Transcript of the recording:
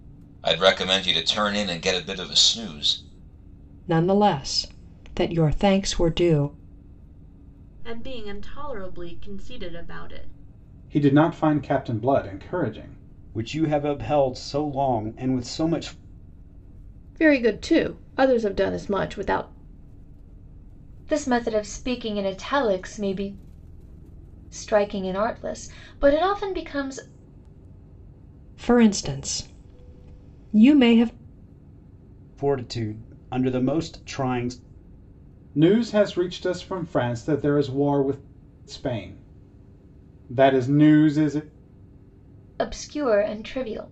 I'd recommend you to turn in and get a bit of a snooze. Nonetheless, that your thanks were due. And being intolerably conceited about it. He did not find Captain Blood encouraging. Which you have upheld so long and with so much... Very good, too. Others have done as much without... This method of speaking in italics may be striking and artless, but it often becomes... For instance, you may have... Fortitude, under the most trying... News has reached us from France that there is war with Spain. That is news, is it? Obscure and trivial.